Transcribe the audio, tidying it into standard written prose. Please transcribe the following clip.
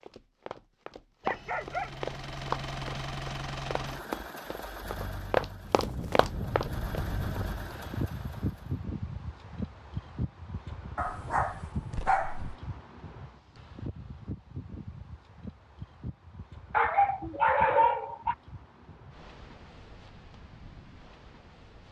(no speech)